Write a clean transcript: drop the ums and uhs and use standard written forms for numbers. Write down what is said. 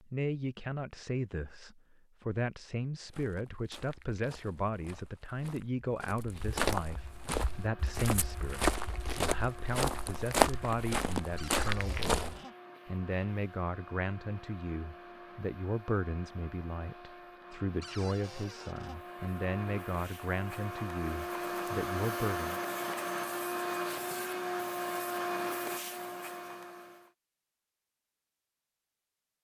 Nay, ye cannot say this, for that same Spirit which doth possess your bodies at the time that ye go out of this life, that same Spirit will have power to possess your body in that eternal world. And then may God grant unto you that your burdens may be light, through the joy of his Son. And then may God grant unto you that your burdens